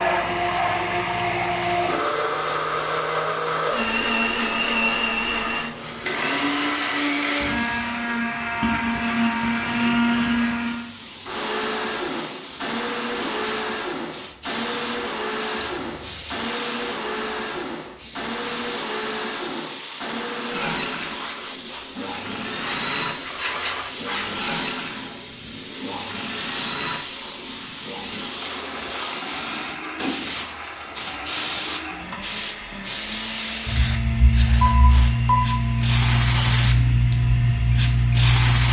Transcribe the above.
(no speech)